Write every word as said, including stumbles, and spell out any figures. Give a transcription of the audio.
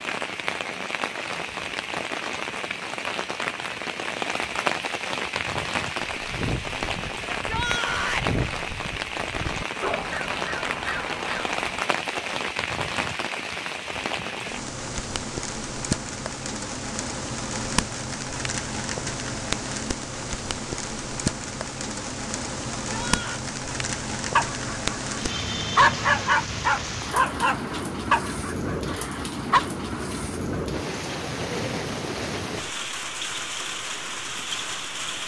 (no speech)